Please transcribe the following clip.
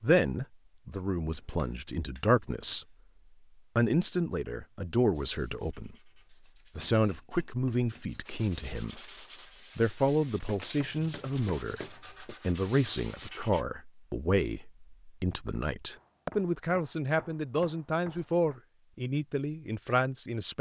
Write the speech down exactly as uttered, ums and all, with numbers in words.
Then the room was plunged into darkness. An instant later, a door was heard to open. The sound of quick-moving feet came to him. There followed the pulsations of a motor and the racing of a car away into the night. Happened with Carlson happened a dozen times before. In Italy, in France, in Spain.